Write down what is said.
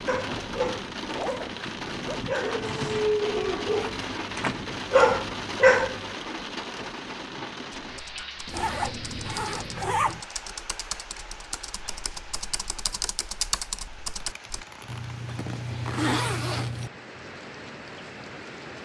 (no speech)